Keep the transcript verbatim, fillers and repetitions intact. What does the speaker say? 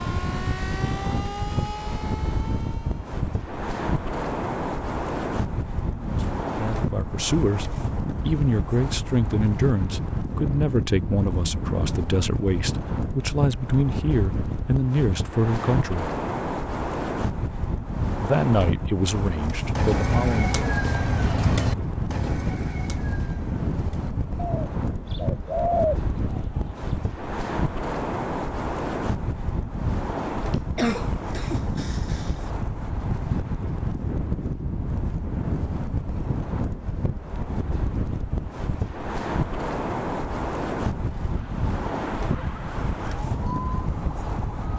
Of our pursuers, even your great strength and endurance could never take one of us across the desert waste which lies between here and the nearest fertile country." That night it was arranged that the following